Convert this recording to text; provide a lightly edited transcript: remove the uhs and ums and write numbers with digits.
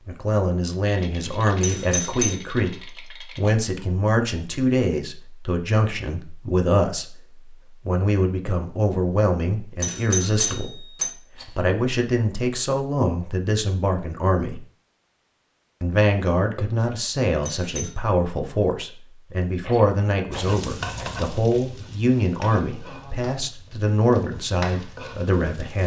McClellan is landing his army at Aquia Creek, whence it can march in 2 days to a junction with us, when we would become overwhelming and irresistible. But I wish it didn't take so long to disembark an army. The vanguard could not assail such a powerful force, and before the night was over, the whole Union army passed to the northern side of the Rappahannock.